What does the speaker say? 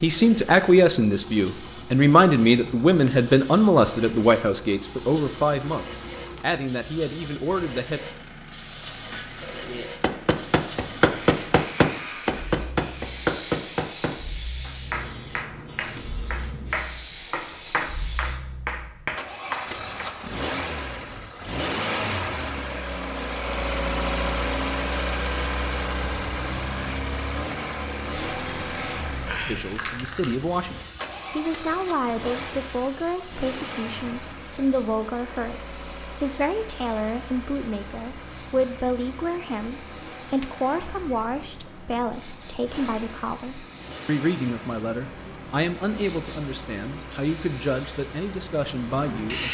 He seemed to acquiesce in this view, and reminded me that the women had been unmolested at the White House gates for over 5 months, adding that he had even ordered the head... officials in the city of Washington. He was now liable to the vulgarest persecution from the vulgar herd. His very tailor and bootmaker would beleaguer him, and coarse unwashed bailiffs take him by the collar. Rereading of my letter, I am unable to understand how you could judge that any discussion by you of